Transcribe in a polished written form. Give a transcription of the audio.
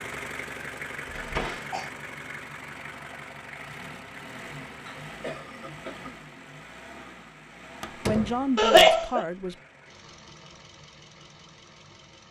When John Bullock's card was